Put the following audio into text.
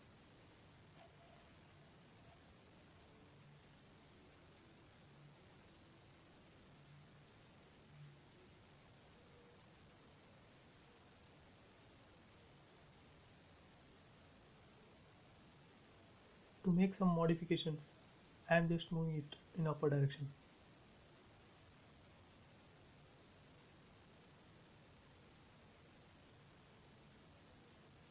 To make some modifications, I am just moving it in upper direction.